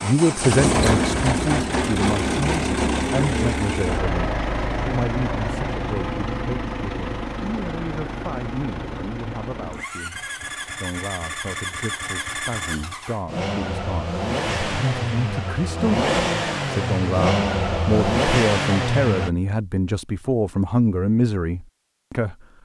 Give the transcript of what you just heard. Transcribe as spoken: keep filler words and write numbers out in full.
You will present my excuses to the Marquise and Mademoiselle Bernard, whom I leave in such a way to take with him. In the area of five million you have about you. Danglars felt a dreadful spasm dart through his heart. Monte Cristo? Said Danglars, more pale from terror than he had been just before from hunger and misery.